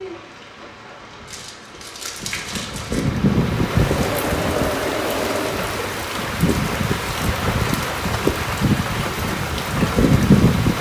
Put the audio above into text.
(no speech)